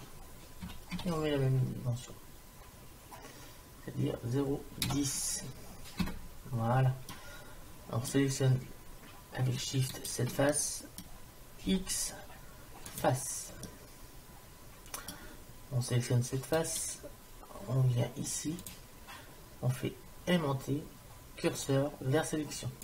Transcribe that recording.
Et on met la même dimension. C'est-à-dire 0,10. Voilà. On sélectionne avec Shift cette face. X face. On sélectionne cette face. On vient ici. On fait aimanter. Curseur vers sélection.